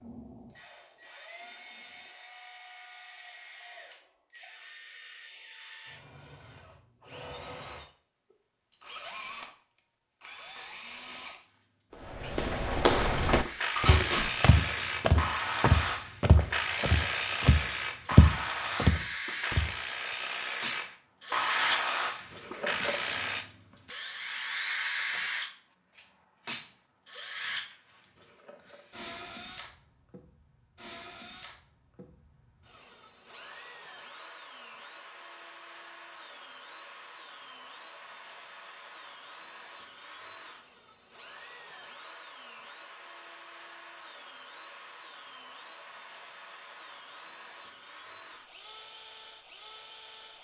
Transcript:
(no speech)